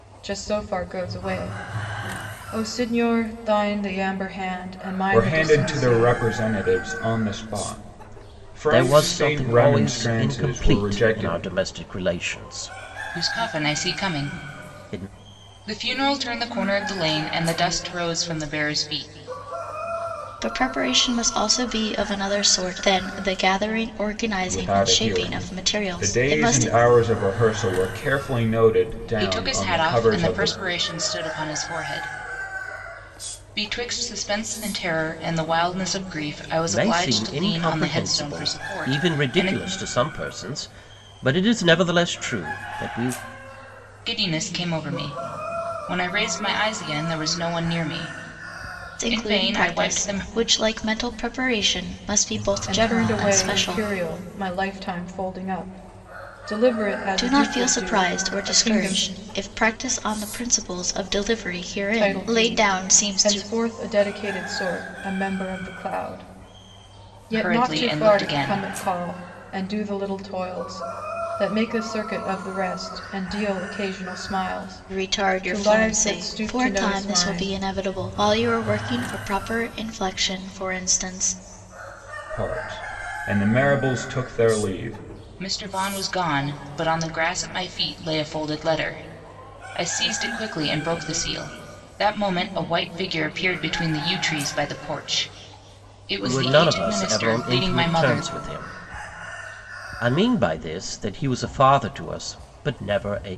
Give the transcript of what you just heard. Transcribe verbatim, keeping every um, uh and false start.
just so far goes away. O Signor, thine the amber hand, and mine were handed to their representatives on the spot. There was something always incomplete in our domestic relations. Whose coffin I see coming. It... The funeral turned the corner of the lane, and the dust rose from the bearer's feet. But preparation must also be of another sort than the gathering, organizing, and shaping of materials. The days it must and hours of rehearsal were carefully noted down. He took his hat off, and the perspiration stood upon his forehead. Betwixt suspense and terror and the wildness of grief, I was obliged to lean on the headstone for support. Even ridiculous to some persons, but it is nevertheless true that we... Giddiness came over me. When I raised my eyes again, there was no one near me. In vain, I wiped them, which, like mental preparation, must be both general and, and special. Imperial, my lifetime folding up. Deliberate as do not feel surprised or discouraged if practice on the principles of delivery herein laid down seems to henceforth a dedicated sort, a member of the cloud. Yet not too far to come at call and do the little toils that make the circuit of the rest and deal occasional smiles. Retard your fluency. For a time this will be inevitable, while you are working for proper inflection, for instance. Part. And the Marrables took their leave. Mister Bond was gone, but on the grass at my feet lay a folded letter. I seized it quickly and broke the seal. That moment a white figure appeared between the yew trees by the porch. It was the aged minister leading my mother with him. I mean by this that he was a father to us, but never a